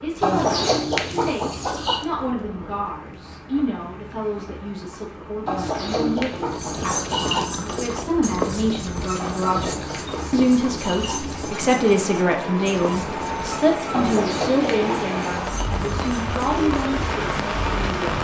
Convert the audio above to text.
Is he one of the snakes? Not one of the Ngars. You know, the fellows that use a silk cord to strangle you if they happen to harm you. With some imagination regarding the logic, resumed his coat, accepted his cigarette from Daly, slipped into his still daily game bag, and was soon plodding down the street towards the museum.